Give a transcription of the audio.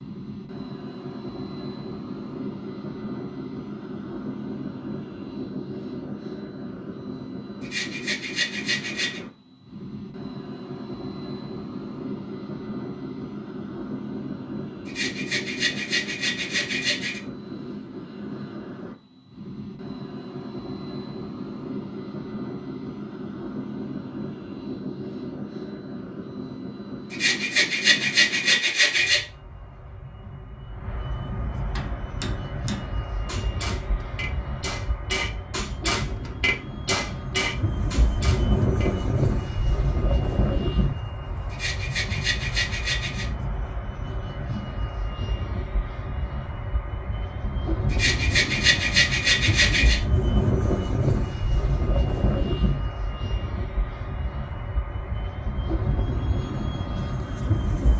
(no speech)